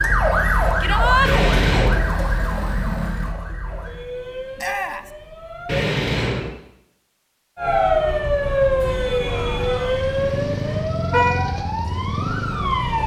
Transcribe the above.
Get on!